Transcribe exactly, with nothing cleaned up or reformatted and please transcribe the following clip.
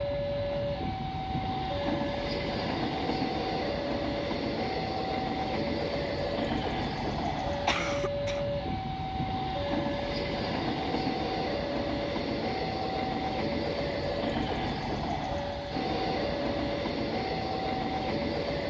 (no speech)